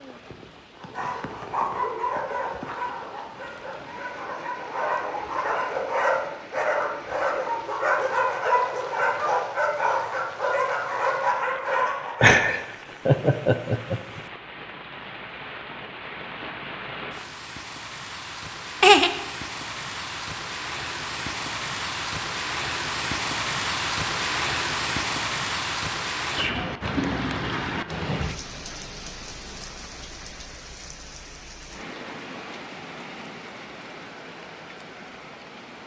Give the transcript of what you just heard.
(no speech)